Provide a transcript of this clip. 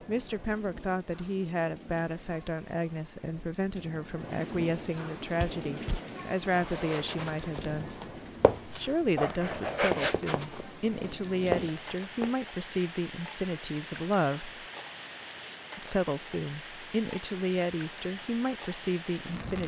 Mr. Pembroke thought that he had a bad effect on Agnes, and prevented her from acquiescing in the tragedy as rapidly as she might have done. Surely the dust would settle soon. In Italy at Easter he might perceive the infinities of love. Settle soon. In Italy at Easter he might perceive the infinities